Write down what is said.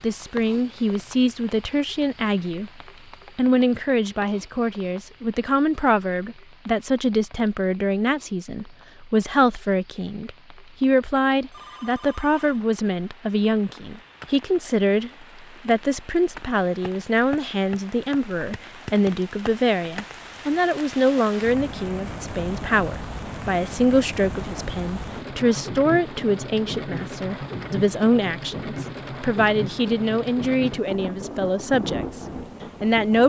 This spring he was seized with a tertian ague, and when encouraged by his courtiers with the common proverb that such a distemper during that season was health for a king, he replied that the proverb was meant of a young king. He considered that this principality was now in the hands of the Emperor and the Duke of Bavaria, and that it was no longer in the King of Spain's power, by a single stroke of his pen, to restore it to its ancient master of his own actions, provided he did no injury to any of his fellow subjects, and that no